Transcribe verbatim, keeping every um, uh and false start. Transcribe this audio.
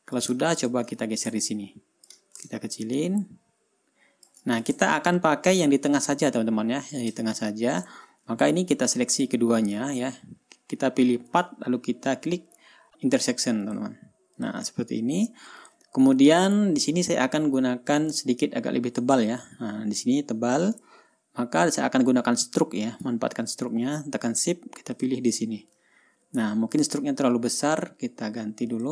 Kalau sudah, coba kita geser di sini. Kita kecilin. Nah, kita akan pakai yang di tengah saja teman-teman ya, yang di tengah saja. Maka ini kita seleksi keduanya ya. Kita pilih path, lalu kita klik intersection teman-teman. Nah, seperti ini. Kemudian di sini saya akan gunakan sedikit agak lebih tebal ya. Nah, di sini tebal. Maka saya akan gunakan stroke ya, manfaatkan stroke-nya, tekan shift, kita pilih di sini. Nah, mungkin stroke-nya terlalu besar, kita ganti dulu.